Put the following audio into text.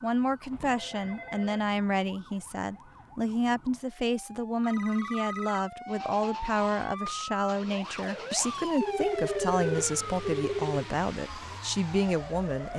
"One more confession, and then I am ready," he said, looking up into the face of the woman whom he had loved with all the power of a shallow nature. She couldn't think of telling Mrs. Pontellier all about it, she being a woman